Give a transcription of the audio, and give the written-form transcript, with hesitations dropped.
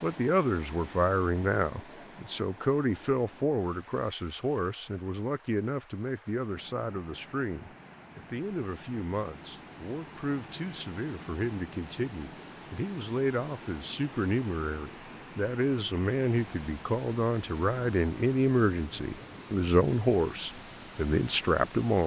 But the others were firing now, and so Cody fell forward across his horse and was lucky enough to make the other side of the stream. At the end of a few months, the war proved too severe for him to continue, and he was laid off as supernumerary. That is, a man who could be called on to ride in any emergency with his own horse, and then strapped him on.